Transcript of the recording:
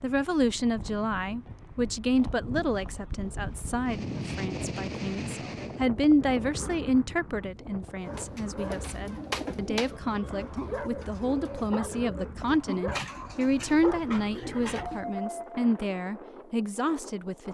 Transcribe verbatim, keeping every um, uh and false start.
The Revolution of July, which gained but little acceptance outside of France by kings, had been diversely interpreted in France, as we have said. The day of conflict, with the whole diplomacy of the continent, he returned that night to his apartments, and there, exhausted with